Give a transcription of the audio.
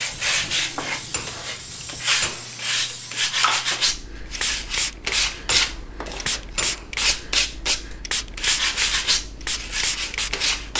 (no speech)